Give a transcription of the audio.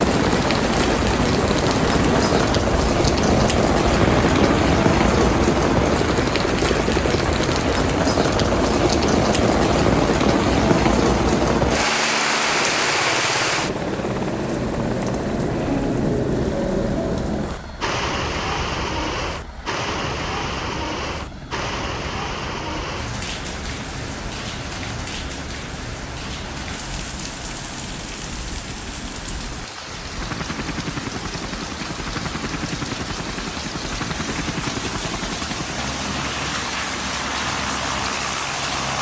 (no speech)